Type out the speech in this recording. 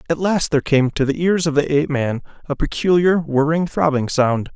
At last there came to the ears of the ape-man a peculiar, whirring, throbbing sound.